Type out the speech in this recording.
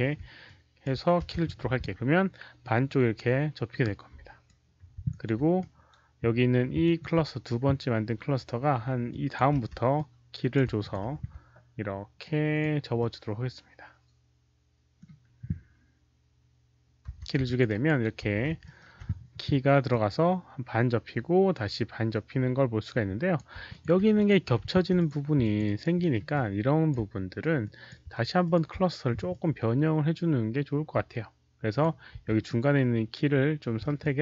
이렇게 해서 키를 주도록 할게요. 그러면 반쪽 이렇게 접히게 될 겁니다. 그리고 여기 있는 이 클러스터, 두 번째 만든 클러스터가 한 이 다음부터 키를 줘서 이렇게 접어주도록 하겠습니다. 키를 주게 되면 이렇게 키가 들어가서 반 접히고 다시 반 접히는 걸 볼 수가 있는데요. 여기 있는 게 겹쳐지는 부분이 생기니까 이런 부분들은 다시 한번 클러스터를 조금 변형을 해주는 게 좋을 것 같아요. 그래서 여기 중간에 있는 키를 좀 선택해